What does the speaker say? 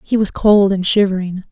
He was cold and shivering.